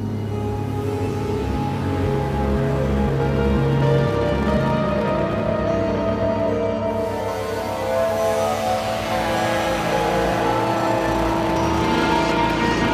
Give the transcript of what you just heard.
(no speech)